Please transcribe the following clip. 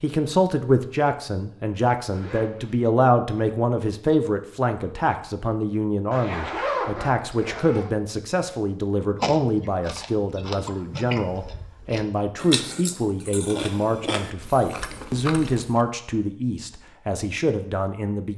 He consulted with Jackson, and Jackson begged to be allowed to make one of his favorite flank attacks upon the Union Army, attacks which could have been successfully delivered only by a skilled and resolute general, and by troops equally able to march and to fight. He resumed his march to the east, as he should have done in the beginning.